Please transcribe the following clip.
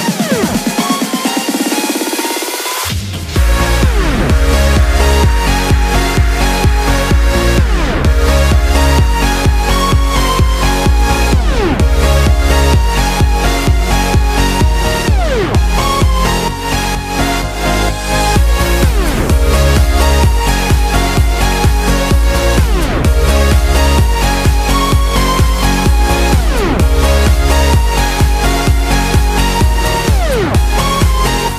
(no speech)